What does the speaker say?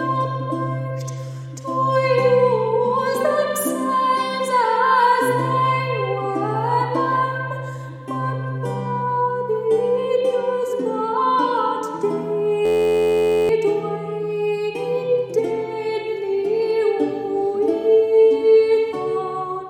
(no speech)